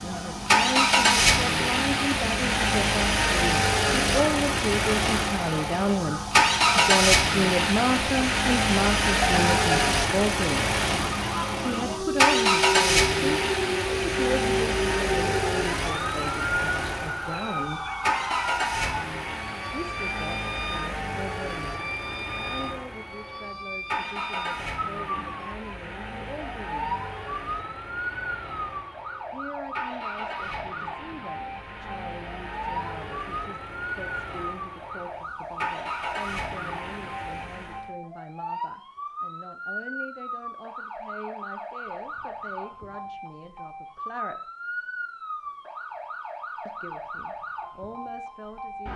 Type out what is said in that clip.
Downwind. Janet greeted Martha, and Martha greeted Mrs. Baldwin. He had put on his brown. This was that under with which Bradlow's position was upheld in the dining room and ordering. Here I came by especially to see them, Charlie used loud as he took the spoon to the cork of the bottle, unceremoniously handed to him by Martha. And not only they don't offer to pay my fare, but they grudge me a drop of claret. Guilty. Almost felt as if